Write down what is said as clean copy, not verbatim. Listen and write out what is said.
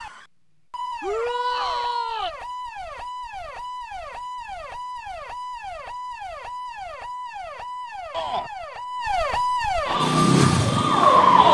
(no speech)